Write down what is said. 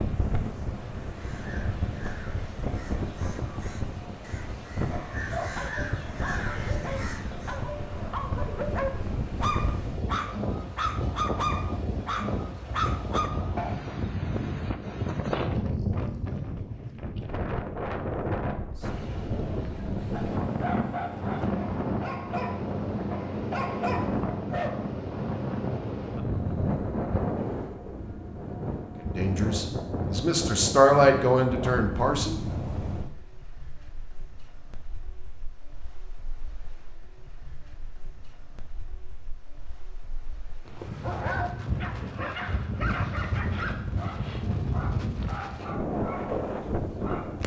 Dangerous. Is Mr. Starlight going to turn parson?